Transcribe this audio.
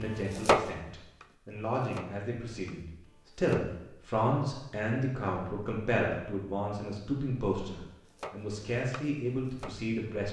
to a gentle extent, and lodging as they proceeded. Still, Franz and the Count were compelled to advance in a stooping posture, and were scarcely able to proceed abreast